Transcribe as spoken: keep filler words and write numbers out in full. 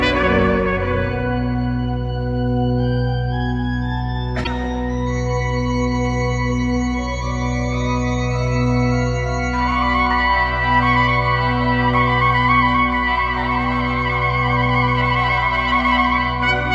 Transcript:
(no speech)